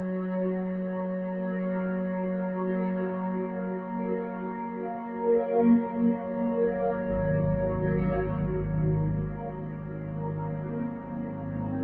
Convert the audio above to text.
(no speech)